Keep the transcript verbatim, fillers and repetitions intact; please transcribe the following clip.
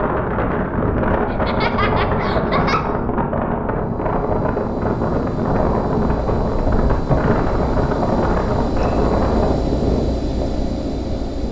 (no speech)